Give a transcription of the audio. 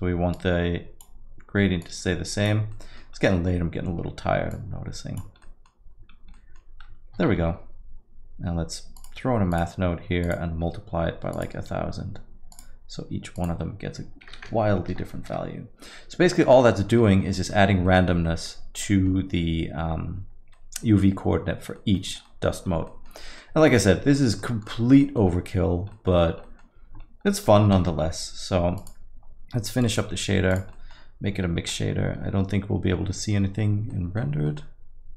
So we want the gradient to stay the same. It's getting late, I'm getting a little tired of noticing. There we go. Now let's throw in a math node here and multiply it by like 1,000. So each one of them gets a wildly different value. So basically all that's doing is just adding randomness to the UV coordinate for each dust mode. And like I said, this is complete overkill, but it's fun nonetheless. So let's finish up the shader, make it a mixed shader. I don't think we'll be able to see anything in rendered.